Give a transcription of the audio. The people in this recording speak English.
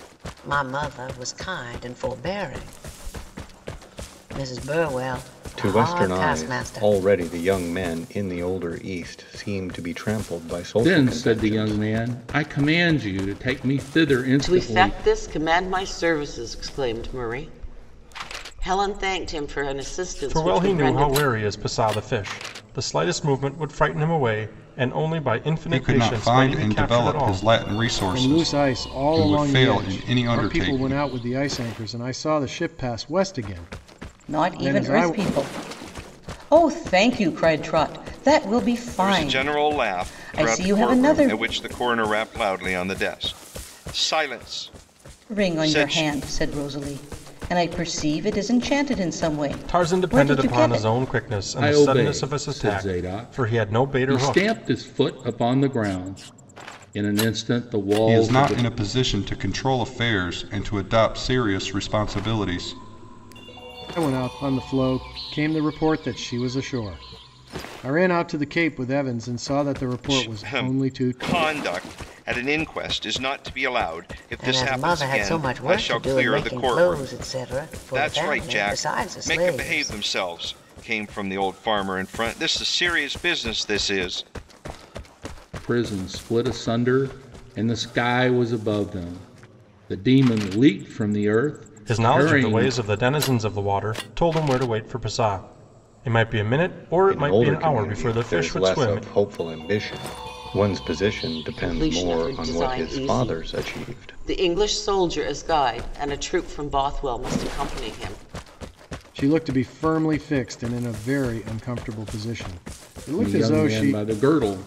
My mother was kind and forbearing. Mrs. Burwell, to Western eyes, already the young men in the older East seemed to be trampled by social Then said the young man, I command you to take me thither instantly. To effect this, command my services, exclaimed Murray. Helen thanked him for an assistance. For well he knew how wary is Pasa the fish. The slightest movement would frighten him away, and only by infinite patience might he be captured at all. He could not find and develop his Latin resources, and loose ice all along the edge. Our people went out with the ice anchors, and I saw the ship pass west again. Not even Earth people. Oh, thank you, cried Trot. That will be fine. There was a general laugh. I see you have another. At which the coroner rapped loudly on the desk. Silence. Ring on your hand, said Rosalie. And I perceive it is enchanted in some way. Tarzan depended upon his own quickness and the suddenness of his attack, for he had no bait or hook. He stamped his foot upon the ground. In an instant, the walls... He is not in a position to control affairs and to adopt serious responsibilities. I went out on the floe, came the report that she was ashore. I ran out to the Cape with Evans and saw that the report was only too... Conduct at an inquest is not to be allowed. If this happens again, I shall clear the courtroom. That's right, Jack. Make them behave themselves, came from the old farmer in front. This is serious business, this is. Prison split asunder, and the sky was above them. The demon leaped from the earth. His knowledge of the ways of the denizens of the water told him where to wait for Pasa. It might be a minute, or it might be an hour before the fish would swim. Of hopeful ambition. One's position depends more on what his father's achieved. The English soldier as guide, and a troop from Bothwell must accompany him. She looked to be firmly fixed and in a very uncomfortable position. It looked as though she... by the girdle